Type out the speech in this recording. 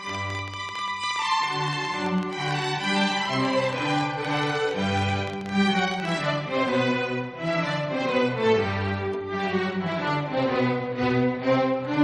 (no speech)